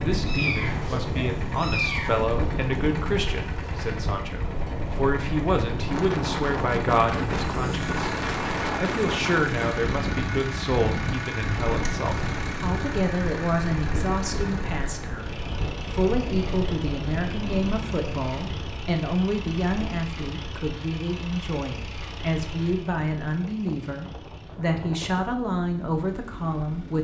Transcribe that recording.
"This demon must be an honest fellow and a good Christian," said Sancho, "for if he wasn't he wouldn't swear by God and his conscience. I feel sure now there must be good souls even in hell itself." Altogether it was an exhausting pastime, fully equal to the American game of football, and only the young athlete could really enjoy it, as viewed by an unbeliever, that he shot a line over the column with